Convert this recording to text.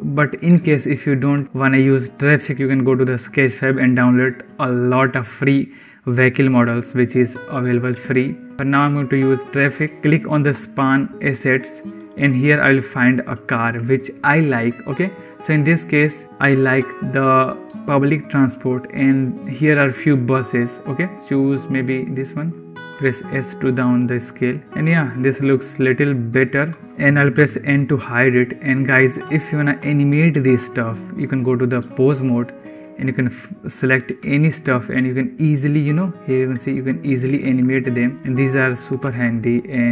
But in case if you don't want to use traffic, you can go to the Sketchfab and download a lot of free vehicle models which is available free. But now I'm going to use traffic. Click on the span assets, and here I will find a car which I like. Okay, so in this case I like the public transport, and here are few buses. Okay, choose maybe this one. Press S to down the scale, and yeah, this looks little better, and I'll press N to hide it. And guys, if you wanna animate this stuff, you can go to the pose mode and you can select any stuff, and you can easily, here you can see you can easily animate them, and these are super handy. And